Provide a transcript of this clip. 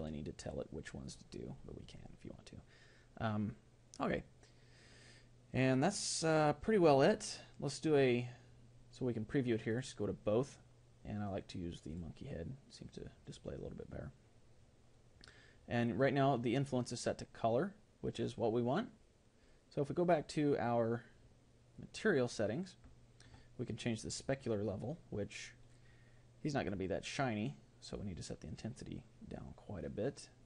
really need to tell it which ones to do, but we can if you want to. Okay. And that's pretty well it. Let's do so we can preview it here. Just go to both. And I like to use the monkey head. It seems to display a little bit better. And right now the influence is set to color, which is what we want. So if we go back to our material settings, we can change the specular level, which he's not going to be that shiny, so we need to set the intensity down quite a bit.